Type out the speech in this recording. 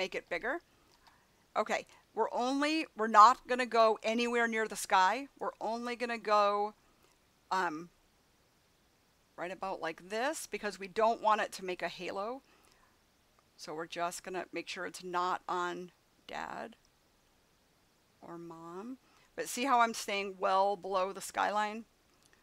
make it bigger. Okay, we're not going to go anywhere near the sky. We're only going to go right about like this because we don't want it to make a halo. So we're just going to make sure it's not on Dad or Mom. But see how I'm staying well below the skyline?